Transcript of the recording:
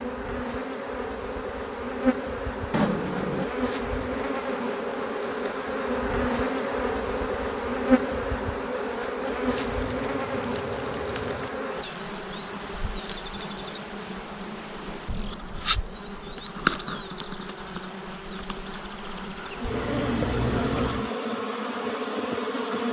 (no speech)